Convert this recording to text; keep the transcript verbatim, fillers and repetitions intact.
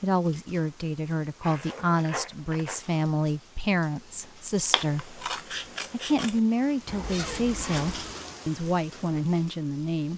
It always irritated her to call the honest Brace family parents, sister. I can't be married till they say so. His wife wouldn't mention the name.